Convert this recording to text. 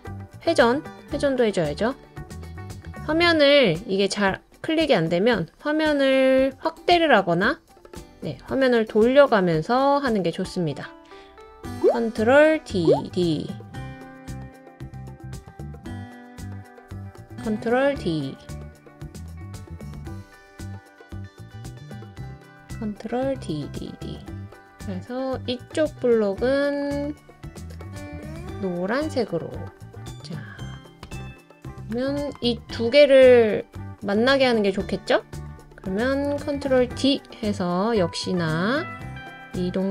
회전도 해줘야죠. 화면을 이게 잘 클릭이 안 되면 화면을 확대를 하거나 화면을 돌려가면서 하는 게 좋습니다. 컨트롤 D 컨트롤 D 컨트롤 D 그래서 이쪽 블록은 노란색으로, 자, 그러면 이 두 개를 만나게 하는 게 좋겠죠? 그러면 컨트롤 D 해서 역시나 이동